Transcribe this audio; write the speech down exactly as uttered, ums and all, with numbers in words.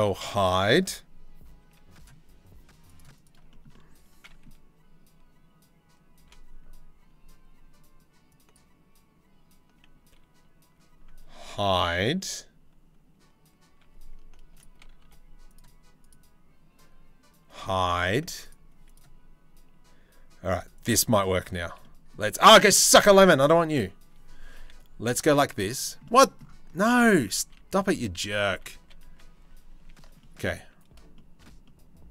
Oh, hide. Hide. Hide. Alright, this might work now. Let's... Oh, okay, suck a lemon. I don't want you. Let's go like this. What? No. Stop it, you jerk. Okay.